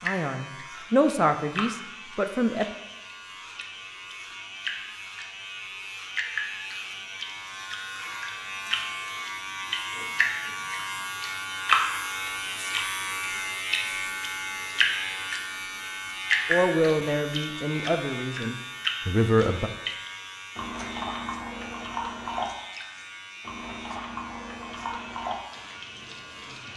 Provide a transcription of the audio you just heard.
Ion. No, Socrates, but from Or will there be any other reason? The river above.